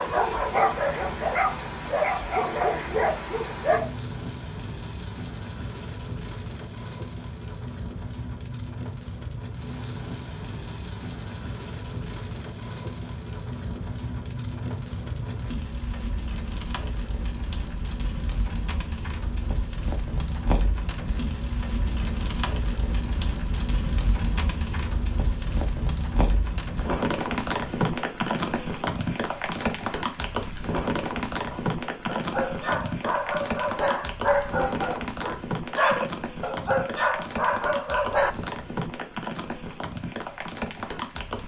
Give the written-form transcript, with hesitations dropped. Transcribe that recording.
(no speech)